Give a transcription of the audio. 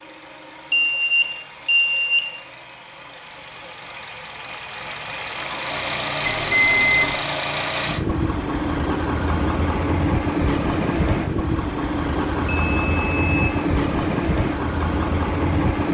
(no speech)